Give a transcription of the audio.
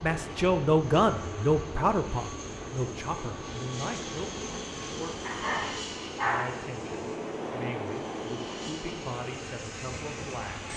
Master Joe, no gun, no powder pop, no chopper, no knife, no I take mainly with the body to the Temple of Black.